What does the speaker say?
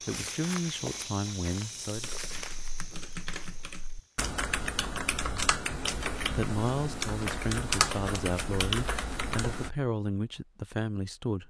It was during the short time when, that Miles told his friend of his father's outlawry and of the peril in which the family stood.